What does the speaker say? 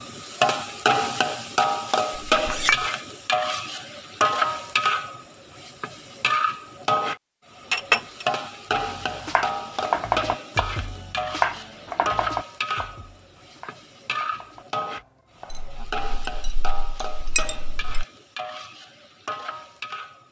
(no speech)